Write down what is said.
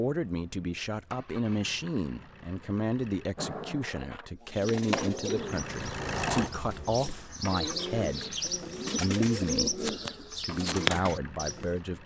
ordered me to be shut up in a machine, and commanded the executioner to carry me into the country, to cut off my head, and leave me to be devoured by birds of